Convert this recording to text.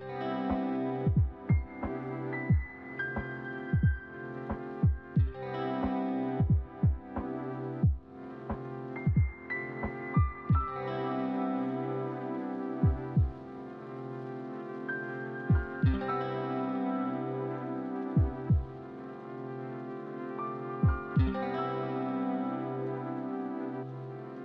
(no speech)